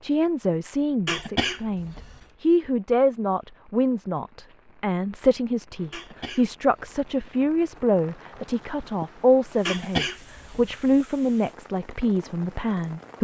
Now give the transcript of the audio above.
Chienzo, seeing this, exclaimed, "He who dares not wins not," and, setting his teeth, he struck such a furious blow that he cut off all 7 heads, which flew from the necks like peas from the pan.